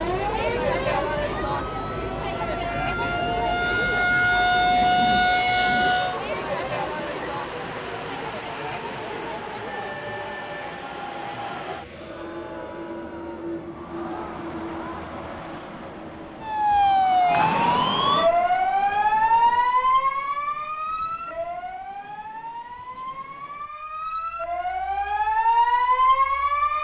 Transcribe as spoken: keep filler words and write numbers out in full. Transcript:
(no speech)